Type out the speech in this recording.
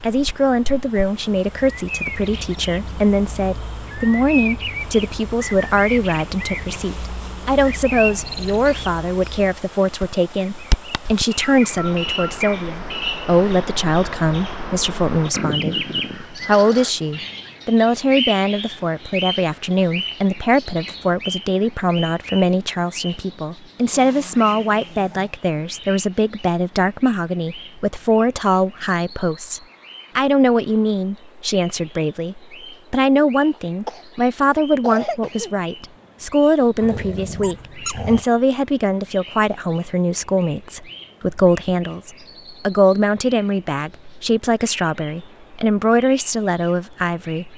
As each girl entered the room, she made a curtsy to the pretty teacher, and then said, "Good morning," to the pupils who had already arrived and took her seat. "I don't suppose your father would care if the forts were taken?" And she turned suddenly towards Sylvia. "Oh, let the child come," Mr. Fulton responded. "How old is she?" The military band of the fort played every afternoon, and the parapet of the fort was a daily promenade for many Charleston people. Instead of a small white bed like theirs, there was a big bed of dark mahogany with 4 tall, high posts. "I don't know what you mean," she answered bravely, "but I know one thing. My father would want what was right." School had opened the previous week, and Sylvia had begun to feel quite at home with her new schoolmates, with gold handles, a gold-mounted emery bag shaped like a strawberry, an embroidery stiletto of ivory,